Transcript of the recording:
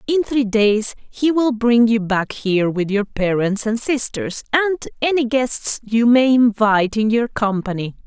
In 3 days, he will bring you back here with your parents and sisters and any guests you may invite in your company.